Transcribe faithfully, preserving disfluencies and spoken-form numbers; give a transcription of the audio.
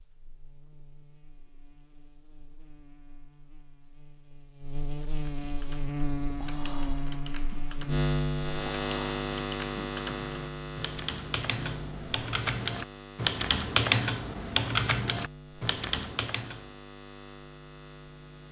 (no speech)